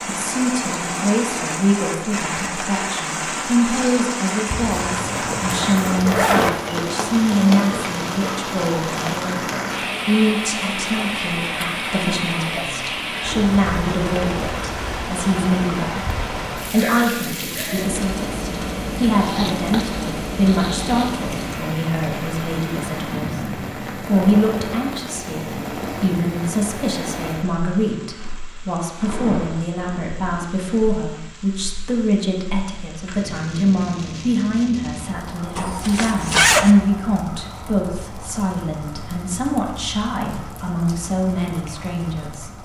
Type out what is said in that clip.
suited laser legal protection composed of a cross and shimmering silk singing massing rich gold and purple, neat and knocking at the fisherman's wrist, should land at a bullet as he was moving back, and argued with the sweetest. He had evidently been much startled when he heard his lady's at home, for he looked anxiously, even suspiciously at Marguerite, whilst performing the elaborate bows before her, which the rigid etiquette of the time demanded. Behind her sat little Suzanne and the Vicomte, both silent and somewhat shy among so many strangers.